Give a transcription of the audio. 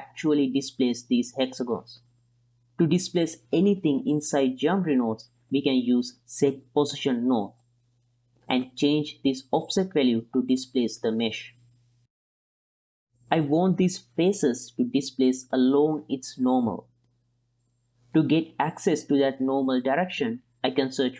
actually displays these hexagons. To displace anything inside geometry nodes, we can use setPosition node and change this offset value to displace the mesh. I want these faces to displace along its normal. To get access to that normal direction, I can search